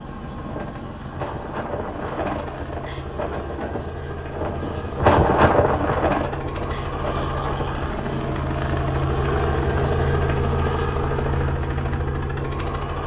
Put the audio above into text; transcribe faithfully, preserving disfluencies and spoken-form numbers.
(no speech)